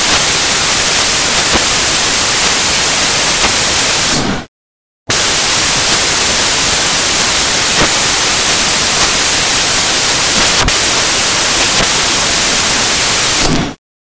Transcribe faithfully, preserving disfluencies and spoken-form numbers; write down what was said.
(no speech)